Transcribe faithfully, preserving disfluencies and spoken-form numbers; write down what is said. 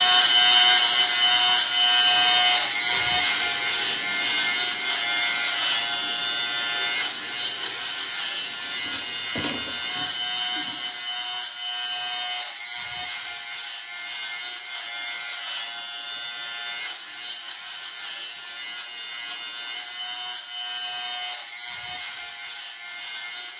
(no speech)